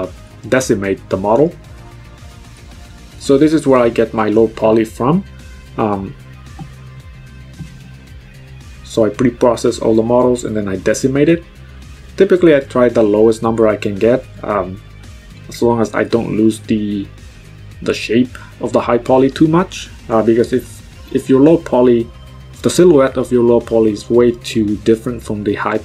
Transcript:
decimate the model. So this is where I get my low poly from. So I pre-process all the models and then I decimate it. Typically I try the lowest number I can get, as long as I don't lose the shape of the high poly too much, because if your low poly, the silhouette of your low poly is way too different from the high